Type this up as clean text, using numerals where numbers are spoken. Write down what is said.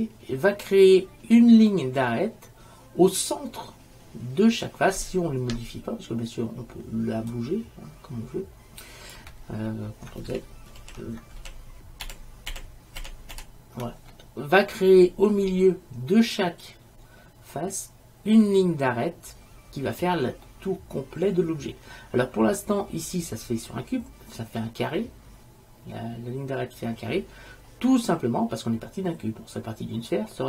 va créer une ligne d'arête au centre de chaque face, si on ne le modifie pas, parce que bien sûr on peut la bouger hein, comme on veut. CTRL Z. Voilà. Va créer au milieu de chaque face une ligne d'arête qui va faire le tour complet de l'objet. Alors pour l'instant ici ça se fait sur un cube, ça fait un carré, la ligne d'arête fait un carré, tout simplement parce qu'on est parti d'un cube. On serait parti d'une sphère, ça